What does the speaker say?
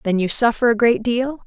then you suffer a great deal?